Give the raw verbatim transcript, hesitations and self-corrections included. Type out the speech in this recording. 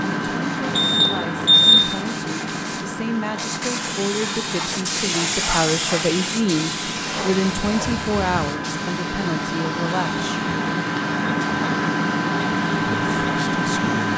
Turning toward his advice, in point, the same magistrate ordered the gipsies to leave the parish of Egine within twenty-four hours, under penalty of the lash. "Hold fast!" he screamed.